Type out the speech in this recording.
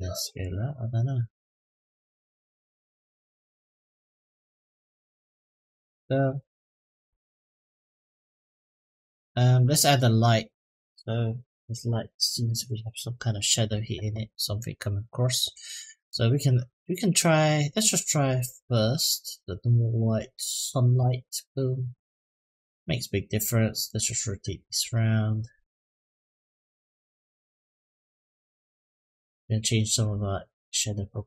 Venezuela, Adana. So let's add a light. So this light seems we have some kind of shadow here in it, something coming across. So we can try. Let's just try first the normal light, sunlight. Boom, makes big difference. Let's just rotate this around. And change some of that shadow